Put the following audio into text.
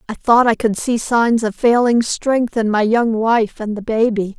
I thought I could see signs of failing strength in my young wife and the baby.